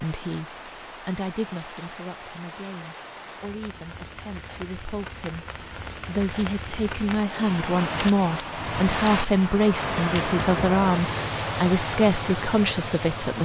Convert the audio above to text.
and I did not interrupt him again, or even attempt to repulse him, though he had taken my hand once more and half embraced me with his other arm. I was scarcely conscious of it at the